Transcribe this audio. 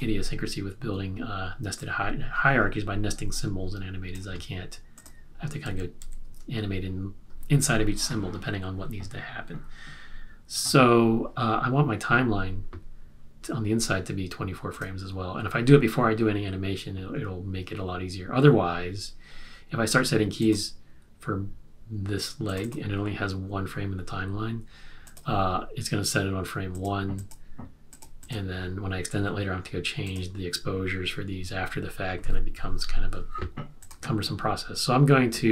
idiosyncrasy with building nested hierarchies by nesting symbols in animate is I have to kind of go animate inside of each symbol depending on what needs to happen. So I want my timeline on the inside to be 24 frames as well. And if I do it before I do any animation, it'll make it a lot easier. Otherwise, if I start setting keys for this leg and it only has 1 frame in the timeline, it's going to set it on frame 1. And then when I extend it later, I have to go change the exposures for these after the fact, and it becomes kind of a cumbersome process. So I'm going to